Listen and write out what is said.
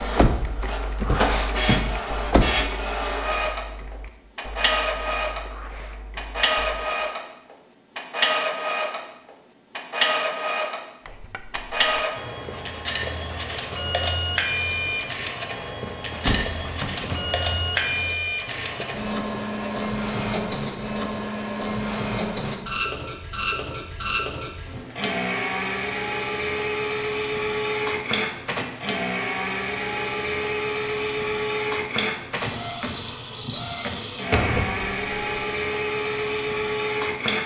(no speech)